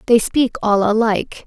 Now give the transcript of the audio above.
They speak all alike.